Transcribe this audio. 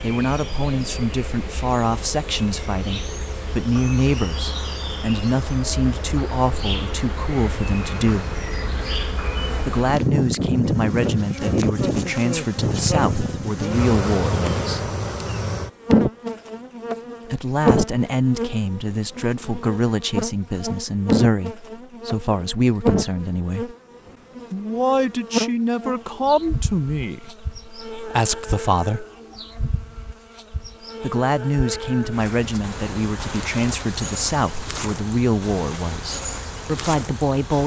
They were not opponents from different far-off sections fighting, but near neighbors, and nothing seemed too awful or too cool for them to do. The glad news came to my regiment that we were to be transferred to the south, where the real war was. At last an end came to this dreadful guerrilla-chasing business in Missouri, so far as we were concerned anyway. "Why did she never come to me?" asked the father. The glad news came to my regiment that we were to be transferred to the south, where the real war was, replied the boy boldly.